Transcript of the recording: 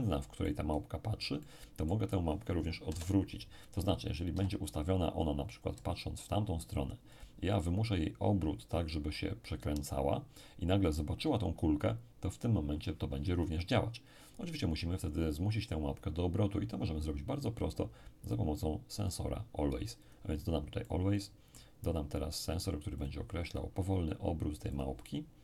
w której ta małpka patrzy, to mogę tę małpkę również odwrócić. To znaczy, jeżeli będzie ustawiona ona na przykład patrząc w tamtą stronę, ja wymuszę jej obrót tak, żeby się przekręcała i nagle zobaczyła tą kulkę, to w tym momencie to będzie również działać. Oczywiście musimy wtedy zmusić tę małpkę do obrotu i to możemy zrobić bardzo prosto za pomocą sensora Always. A więc dodam tutaj Always, dodam teraz sensor, który będzie określał powolny obrót tej małpki